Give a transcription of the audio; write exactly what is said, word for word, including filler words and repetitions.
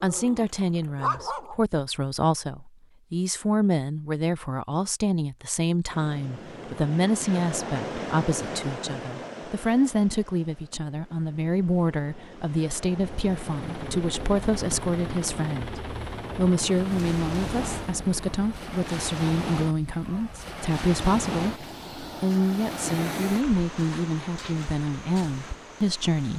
On seeing D'Artagnan rose, Porthos rose also. These four men were therefore all standing at the same time, with a menacing aspect opposite to each other. The friends then took leave of each other on the very border of the estate of Pierrefonds, to which Porthos escorted his friend. "Will monsieur remain long with us?" asked Mousqueton, with a serene and glowing countenance. "As happy as possible. And yet, sir, you may make me even happier than I am." His journey